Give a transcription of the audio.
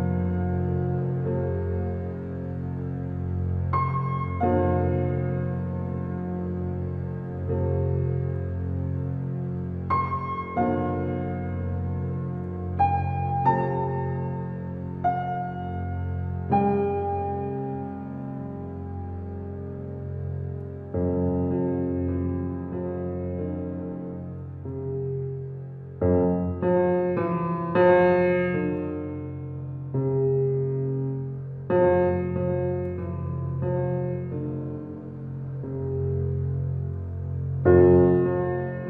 (no speech)